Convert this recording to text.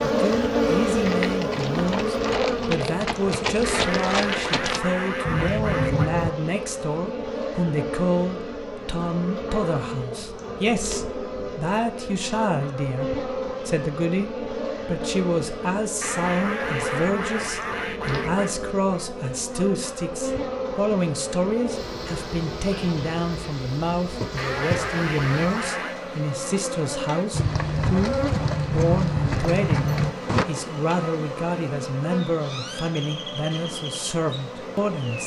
easy man canoes, but that was just why she thought more of the lad next door, whom they called Tom Totherhouse. "Yes, that you shall, dear," said the goody, but she was as silent as Verges and as cross as 2 sticks. Following stories have been taken down from the mouth of a West Indian nurse in his sister's house, who, born and bred in, is rather regarded as a member of the family than as a servant.